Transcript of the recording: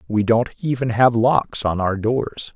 We don't even have locks on our doors.